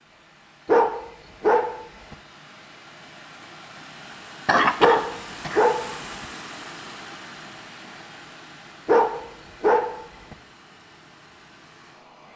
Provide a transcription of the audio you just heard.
(no speech)